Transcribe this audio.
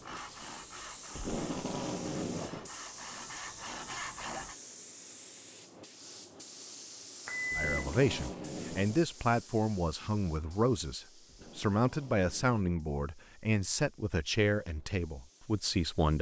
higher elevation, and this platform was hung with roses, surmounted by a sounding board, and set with a chair and table. Would cease one